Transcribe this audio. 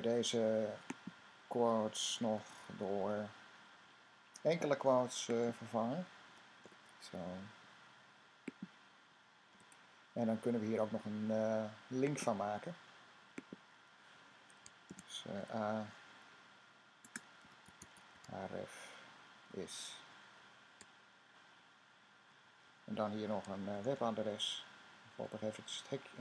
Deze quotes nog door enkele quotes vervangen. Zo. En dan kunnen we hier ook nog een link van maken. Dus Ahref is. En dan hier nog een webadres. Voorlopig even het hekje.